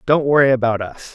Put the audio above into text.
Don't worry about us.